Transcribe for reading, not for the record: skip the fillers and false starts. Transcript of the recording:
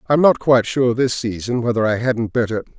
I'm not quite sure this season whether I hadn't better—